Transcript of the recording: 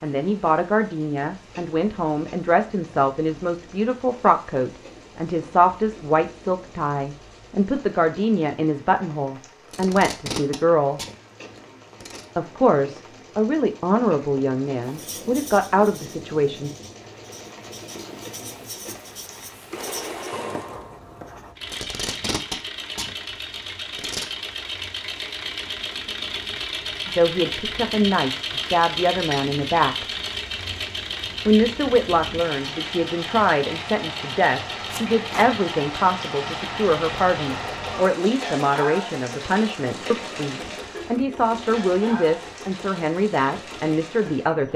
and then he bought a gardenia, and went home and dressed himself in his most beautiful frock-coat, and his softest white silk tie, and put the gardenia in his buttonhole, and went to see the girl. Of course, a really honorable young man would have got out of the situation. Though he had picked up a knife to stab the other man in the back. When Mr. Whitlock learned that she had been tried and sentenced to death, he did everything possible to secure her pardon, or at least a moderation of the punishment, and he saw Sir William this, and Sir Henry that, and Mr. the other